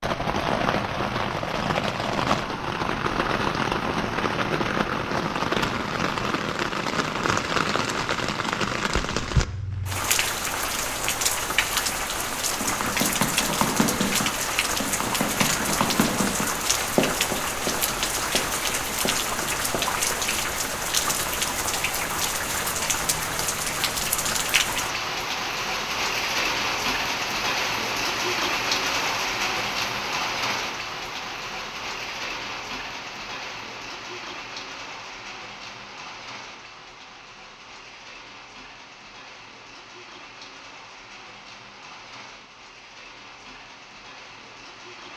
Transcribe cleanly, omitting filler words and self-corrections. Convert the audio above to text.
(no speech)